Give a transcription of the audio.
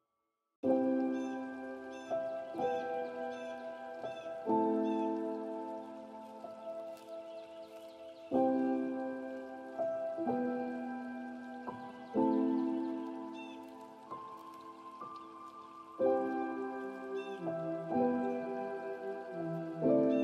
(no speech)